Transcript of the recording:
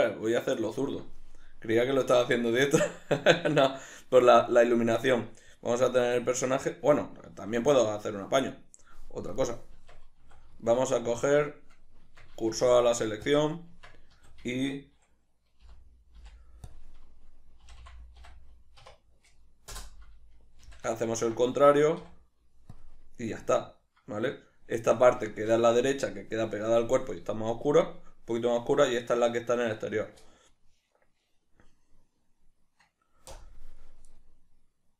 Voy a hacerlo zurdo. Creía que lo estaba haciendo directo. No, por la iluminación. Vamos a tener el personaje. Bueno, también puedo hacer un apaño. Otra cosa. Vamos a coger cursor a la selección y hacemos el contrario y ya está, ¿vale? Esta parte queda a la derecha, que queda pegada al cuerpo y está más oscura, un poquito más oscura, y esta es la que está en el exterior.